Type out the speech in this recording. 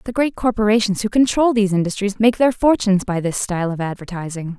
The great corporations who control these industries make their fortunes by this style of advertising.